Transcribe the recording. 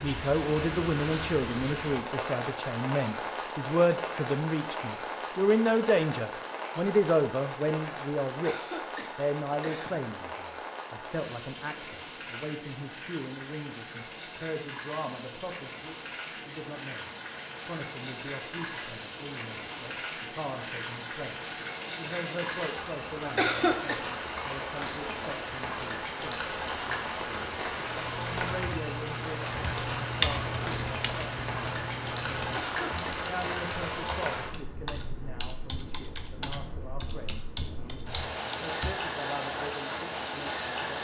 Nico ordered the women and children in a group beside the chained men. His words to them reached me. You're in no danger. When it is over, when we are rich, then I will claim you. I felt like an actor, awaiting his cue in the wings of some turgid drama, the plot of which he did not know. Conniston would be off duty tonight, leaving us, but the car had taken his place. She held her cloak close around me like a friend. I had come to expect him to stop this story. The radio room door closed and started speaking at the top of his voice. Down in the purple forest, disconnected now from the ship, the last of our friends is here. That's it, is that how the British ship makes the